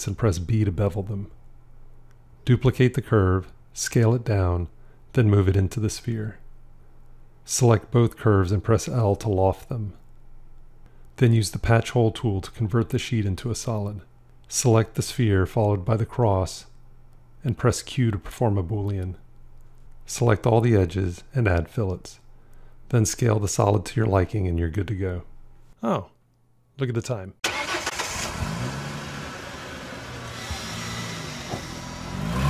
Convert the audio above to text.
and press B to bevel them. Duplicate the curve, scale it down, then move it into the sphere. Select both curves and press L to loft them. Then use the Patch Hole tool to convert the sheet into a solid. Select the sphere followed by the cross and press Q to perform a Boolean. Select all the edges and add fillets. Then scale the solid to your liking and you're good to go. Oh, look at the time.